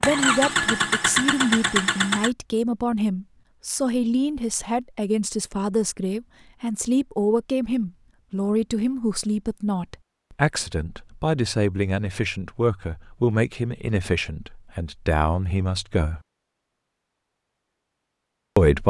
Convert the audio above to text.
Then he wept with exceeding weeping, and night came upon him. So he leaned his head against his father's grave, and sleep overcame him. Glory to him who sleepeth not. Accident, by disabling an efficient worker, will make him inefficient, and down he must go.